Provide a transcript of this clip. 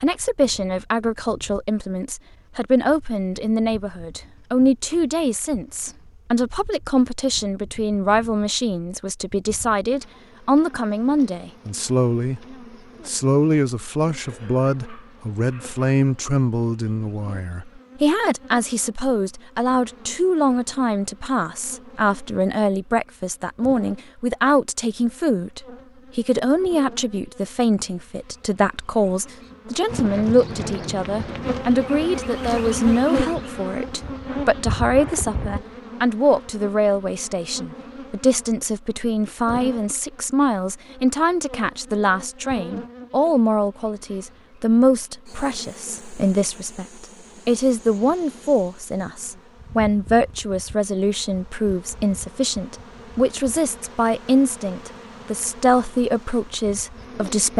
An exhibition of agricultural implements had been opened in the neighbourhood only 2 days since, and a public competition between rival machines was to be decided on the coming Monday. And slowly as a flush of blood, a red flame trembled in the wire. He had, as he supposed, allowed too long a time to pass after an early breakfast that morning without taking food. He could only attribute the fainting fit to that cause. The gentlemen looked at each other and agreed that there was no help for it but to hurry the supper and walk to the railway station, a distance of between 5 and 6 miles, in time to catch the last train, all moral qualities the most precious in this respect. It is the one force in us, when virtuous resolution proves insufficient, which resists by instinct the stealthy approaches of despair.